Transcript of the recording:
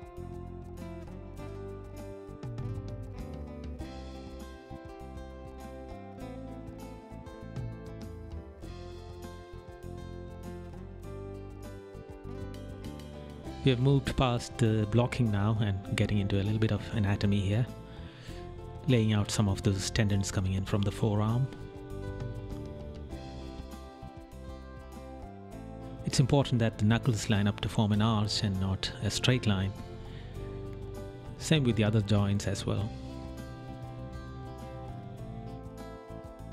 We have moved past the blocking now and getting into a little bit of anatomy here, laying out some of those tendons coming in from the forearm. It's important that the knuckles line up to form an arch and not a straight line. Same with the other joints as well.